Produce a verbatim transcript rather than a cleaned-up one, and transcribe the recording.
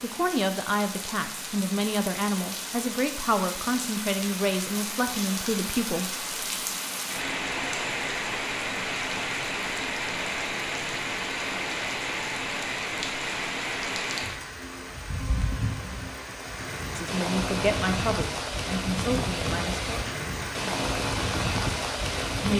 The cornea of the eye of the cat, and of many other animals, has a great power of concentrating the rays and reflecting them through the pupil. This has made me forget my troubles and console me in my misfortune. May